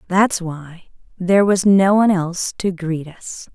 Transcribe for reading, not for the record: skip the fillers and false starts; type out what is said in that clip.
That's why there was no one else to greet us.